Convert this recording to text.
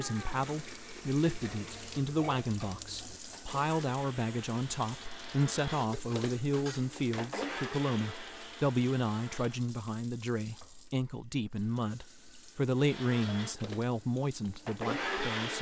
and paddle, we lifted it into the wagon box, piled our baggage on top, and set off over the hills and fields to Coloma, W and I trudging behind the dray, ankle deep in mud, for the late rains had well moistened the black clay